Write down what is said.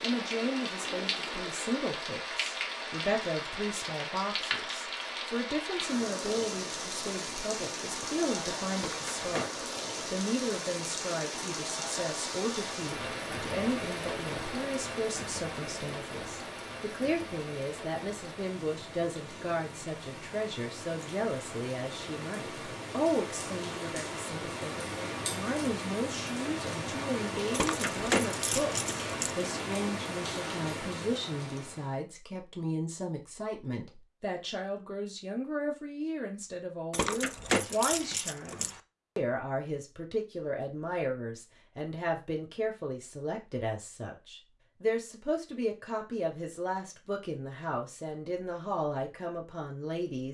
Emma Jane disposed of 3 single cakes. Rebecca of 3 small boxes. For a difference in their ability to persuade the public is clearly defined at the start, though neither of them ascribed either success or defeat to anything but the imperious force of circumstances. The clear thing is that Mrs. Wimbush doesn't guard such a treasure so jealously as she might. Oh, exclaimed Rebecca sympathetically, Marnie's no shoes and 2 little babies and not enough books. The strangeness of my position, besides, kept me in some excitement. That child grows younger every year instead of older. Wise child. Here are his particular admirers, and have been carefully selected as such. There's supposed to be a copy of his last book in the house, and in the hall I come upon ladies